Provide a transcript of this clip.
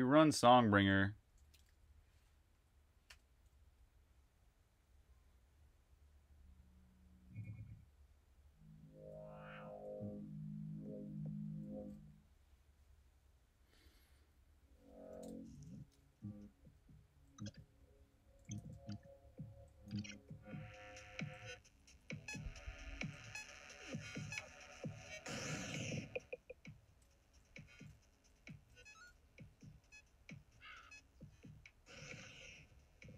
We run Songbringer.